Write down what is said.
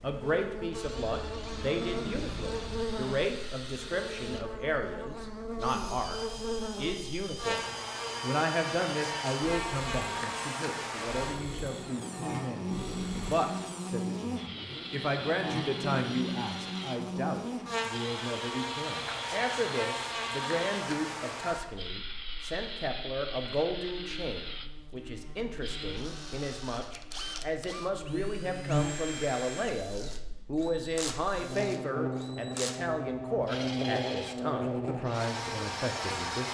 A great piece of luck, they did beautifully. The rate of description of areas, not art, is uniform. When I have done this, I will come back and submit whatever you shall do. Amen. But, said the king, if I grant you the time you ask, I doubt you will never return. After this, the Grand Duke of Tuscany sent Kepler a golden chain, which is interesting inasmuch as it must really have come from Galileo, who was in high favor at the Italian court at this time. Surprised and affected with this